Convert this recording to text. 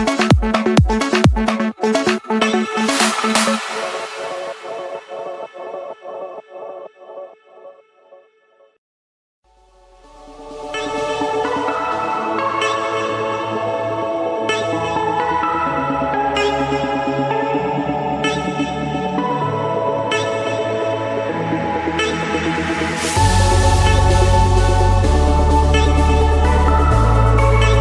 (no speech)